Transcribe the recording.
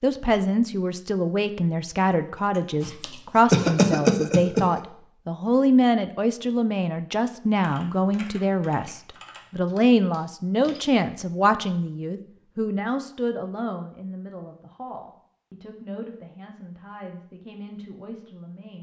Those peasants who were still awake in their scattered cottages crossed themselves as they thought, "The holy men at Oyster-le-Main are just now going to their rest." But Elaine lost no chance of watching the youth, who now stood alone in the middle of the hall. He took note of the handsome tithes that came into Oyster-le-Main